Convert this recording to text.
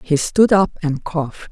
He stood up and coughed.